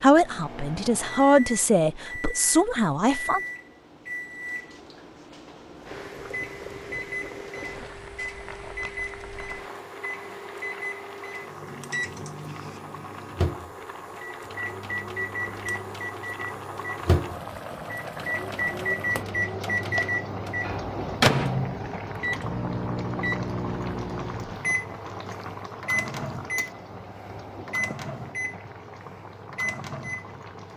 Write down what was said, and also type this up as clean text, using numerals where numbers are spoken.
How it happened, it is hard to say, but somehow I found...